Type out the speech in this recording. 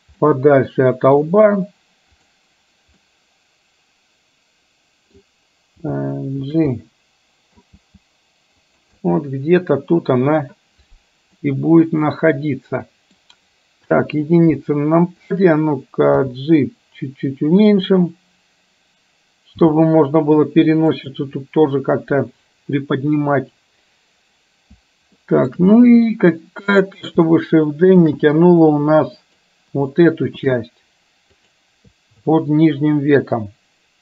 подальше от лба. G. Вот где-то тут она и будет находиться. Так, единица на нампаде. Ну-ка, G чуть-чуть уменьшим, чтобы можно было переносицу тут тоже как-то приподнимать. Так, ну и какая-то, чтобы Shift-D не тянуло у нас вот эту часть под нижним веком.